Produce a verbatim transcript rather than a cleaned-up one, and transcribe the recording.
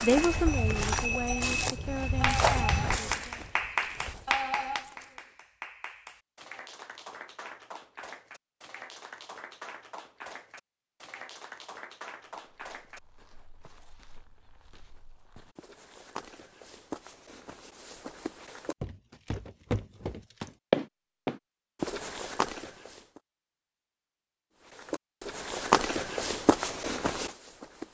They were familiar with the way in which the caravan traveled through the desert.